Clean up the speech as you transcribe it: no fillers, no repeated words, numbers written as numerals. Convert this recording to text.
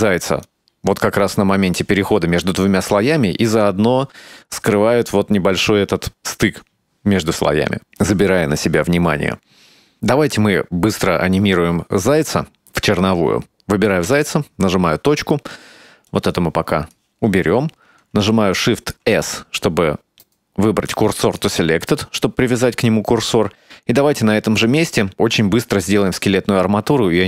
зайца. Вот как раз на моменте перехода между двумя слоями и заодно скрывают вот небольшой этот стык между слоями, забирая на себя внимание. Давайте мы быстро анимируем зайца в черновую. Выбираю зайца, нажимаю точку. Вот это мы пока уберем. Нажимаю Shift-S, чтобы выбрать курсор to selected, чтобы привязать к нему курсор. И давайте на этом же месте очень быстро сделаем скелетную арматуру и